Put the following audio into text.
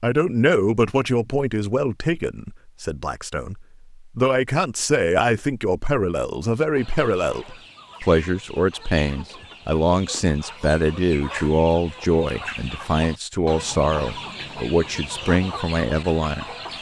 "I don't know but what your point is well taken," said Blackstone, "though I can't say I think your parallels are very parallel." Pleasures or its pains, I long since bade adieu to all joy and defiance to all sorrow, but what should spring from my Evelina.